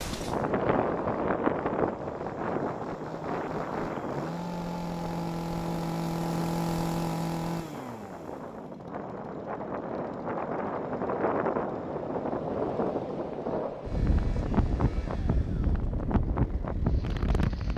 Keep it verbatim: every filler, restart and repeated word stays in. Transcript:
(no speech)